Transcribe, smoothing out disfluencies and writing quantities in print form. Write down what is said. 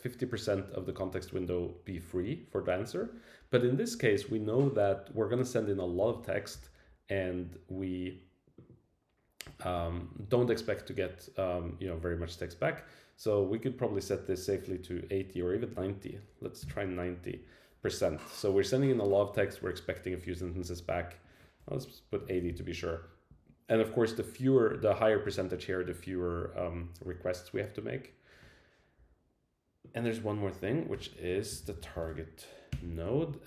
50% of the context window be free for the answer. But in this case, we know that we're going to send in a lot of text, and we don't expect to get very much text back. So we could probably set this safely to 80 or even 90. Let's try 90%. So we're sending in a lot of text. We're expecting a few sentences back. Let's put 80 to be sure. And of course, the higher percentage here, the fewer requests we have to make. And there's one more thing, which is the target node.